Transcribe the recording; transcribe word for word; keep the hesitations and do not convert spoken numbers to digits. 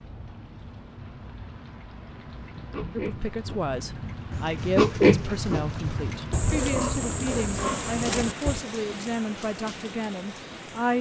Group of pickets was. I give its personnel complete. Previous to the beating, I had been forcibly examined by Doctor Gannon. I